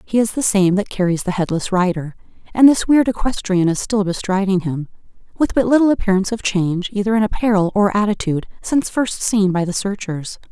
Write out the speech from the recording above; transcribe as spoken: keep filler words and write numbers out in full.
He is the same that carries the headless rider, and this weird equestrian is still bestriding him, with but little appearance of change either in apparel or attitude since first seen by the searchers.